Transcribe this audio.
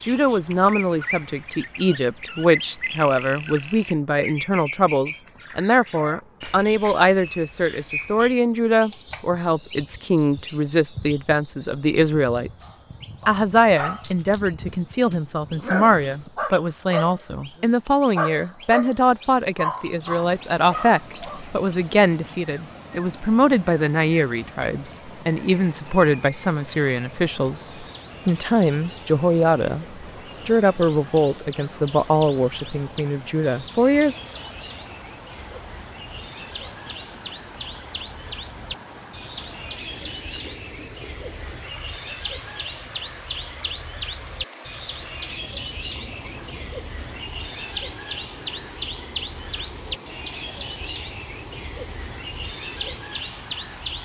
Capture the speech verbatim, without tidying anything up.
Judah was nominally subject to Egypt, which, however, was weakened by internal troubles, and therefore unable either to assert its authority in Judah or help its king to resist the advances of the Israelites. Ahaziah endeavored to conceal himself in Samaria, but was slain also. In the following year, Ben-Hadad fought against the Israelites at Aphek, but was again defeated. It was promoted by the Nairi tribes, and even supported by some Assyrian officials. In time, Jehoiada stirred up a revolt against the Baal-worshipping queen of Judah. Four years